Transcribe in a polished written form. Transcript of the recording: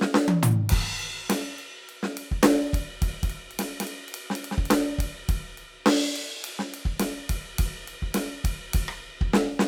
(no speech)